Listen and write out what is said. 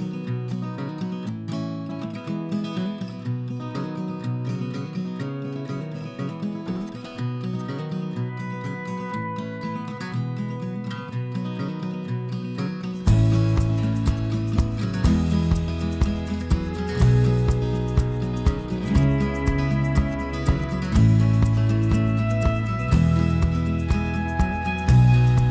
(no speech)